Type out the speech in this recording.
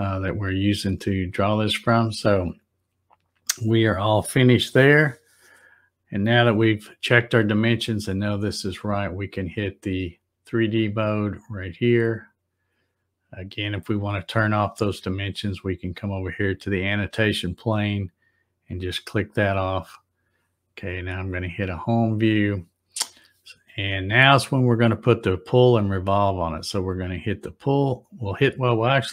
that we're using to draw this from. So we are all finished there. And now that we've checked our dimensions and know this is right, we can hit the 3D mode right here. Again, if we want to turn off those dimensions, we can come over here to the annotation plane and just click that off. Okay, now I'm going to hit a home view. And now it's when we're going to put the pull and revolve on it. So we're going to hit the pull. We'll actually